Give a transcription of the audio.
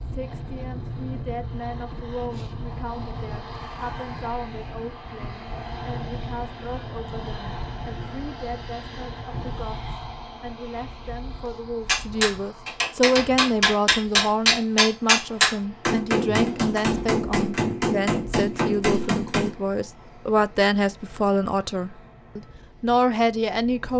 60 and 3 dead men of the Romans recounted there, up and down that old plain, and we cast lots over them, and 3 dead bastards of the gods, and we left them for the wolves to deal with. So again they brought him the horn and made much of him, and he drank and then spake on. Then said Theodulf in a cold voice, "What then has befallen Otter?" Nor had he any